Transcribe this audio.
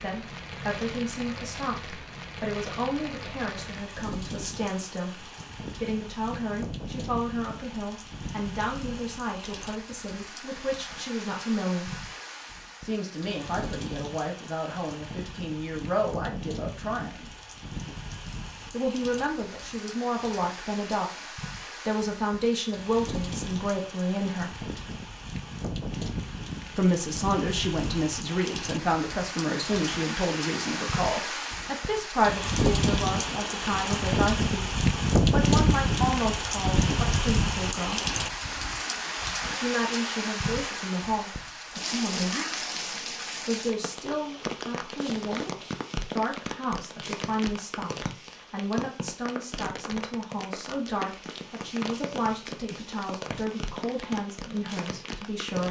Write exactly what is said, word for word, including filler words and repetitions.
Then everything seemed to stop, but it was only the carriage that had come to a standstill. Bidding the child hurry, she followed her up the hill and down the other side to a part of the city with which she was not familiar. Seems to me if I couldn't get a wife without hoeing a fifteen-year row, I'd give up trying. It will be remembered that she was more of a lark than a dove. There was a foundation of wildness and bravery in her. From Missus Saunders, she went to Missus Reed's and found a customer as soon as she had told the reason of her call. At this private theatre was, at the time of their life, what one might almost call a principal girl. She imagined she heard voices in the hall, but someone there. Was there still actually one dark house that they finally stopped, and went up the stone steps into a hall so dark that she was obliged to take the child's dirty, cold hands in hers to be sure